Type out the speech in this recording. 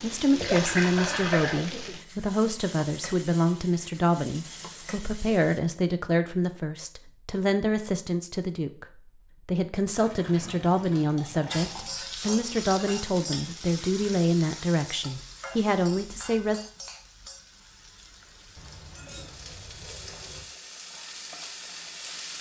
Mr. Macpherson and Mr. Roby, with a host of others who had belonged to Mr. Daubeny, were prepared, as they declared from the first, to lend their assistance to the Duke. They had consulted Mr. Daubeny on the subject, and Mr. Daubeny told them that their duty lay in that direction. He had only to say